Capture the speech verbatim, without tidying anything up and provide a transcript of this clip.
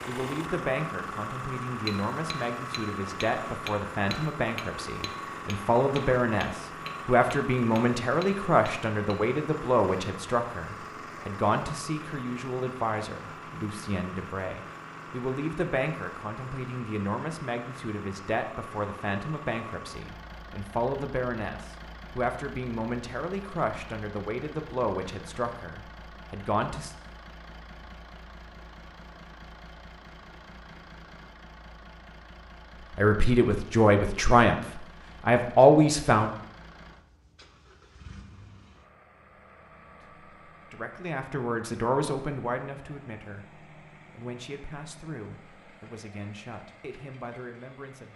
We believe the banker, contemplating the enormous magnitude of his debt before the phantom of bankruptcy, and followed the Baroness, who, after being momentarily crushed under the weight of the blow which had struck her, had gone to seek her usual adviser, Lucien Debray. We will leave the banker contemplating the enormous magnitude of his debt before the phantom of bankruptcy, and follow the Baroness, who, after being momentarily crushed under the weight of the blow which had struck her, had gone to I repeat it with joy, with triumph. I have always found... Directly afterwards, the door was opened wide enough to admit her, and when she had passed through, it was again shut. It hit him by the remembrance of